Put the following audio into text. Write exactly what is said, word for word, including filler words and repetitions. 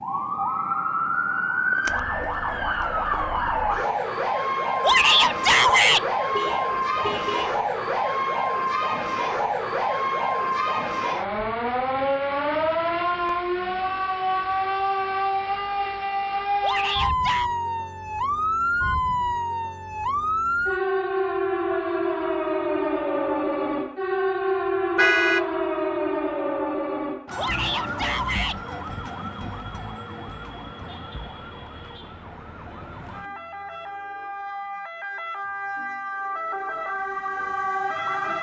(no speech)